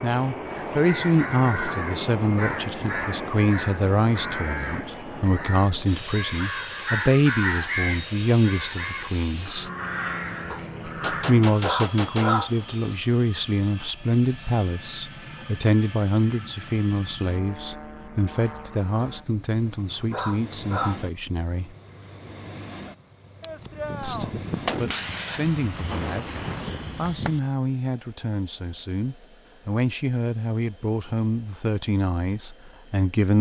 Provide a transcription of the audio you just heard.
Now, very soon after the 7 wretched hapless queens had their eyes torn out and were cast into prison, a baby was born to the youngest of the queens. Meanwhile, the 7 queens lived luxuriously in a splendid palace, attended by hundreds of female slaves, and fed to their heart's content on sweetmeats and confectionery. But sending for the lad, asked him how he had returned so soon, and when she heard how he had brought home the 13 eyes, and given